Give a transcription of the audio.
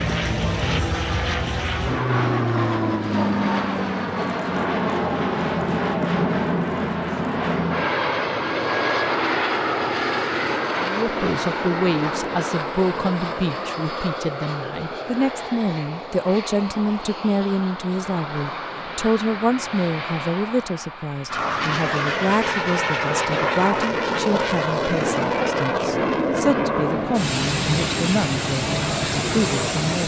Ripples of the waves as they broke on the beach repeated the night. The next morning, the old gentleman took Marian into his library, told her once more how very little surprised and how very glad he was that instead of writing, she had Kevin Pearson, said to be the common in which the nuns lived, to prove it some more.